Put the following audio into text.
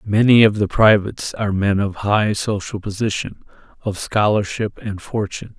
Many of the privates are men of high social position, of scholarship and fortune.